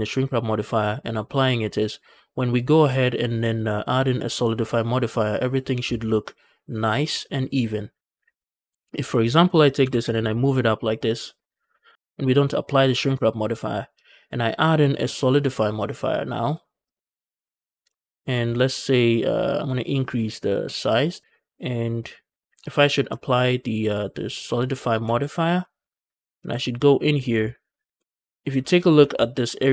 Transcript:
the shrink wrap modifier and applying it is when we go ahead and then add in a solidify modifier, everything should look nice and even. If, for example, I take this and then I move it up like this, and we don't apply the shrink wrap modifier, and I add in a solidify modifier now, and let's say I'm going to increase the size, and if I should apply the solidify modifier, and I should go in here, if you take a look at this area